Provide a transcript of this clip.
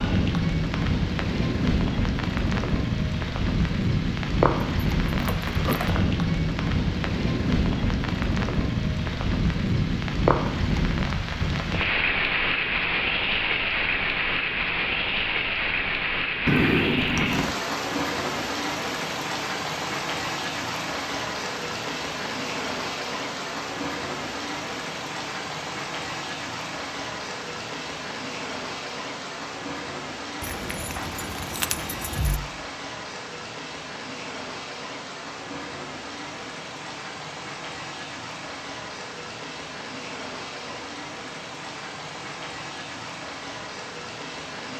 (no speech)